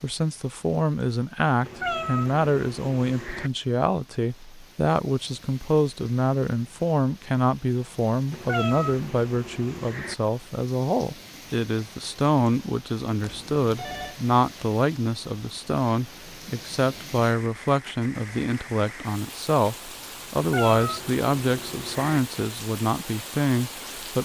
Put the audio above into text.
For since the form is an act, and matter is only in potentiality, that which is composed of matter and form cannot be the form of another by virtue of itself as a whole. It is the stone which is understood, not the likeness of the stone, except by a reflection of the intellect on itself. Otherwise, the objects of sciences would not be things, but